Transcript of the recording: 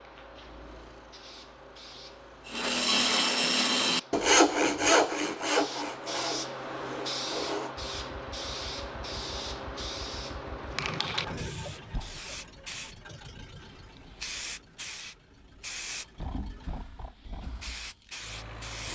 (no speech)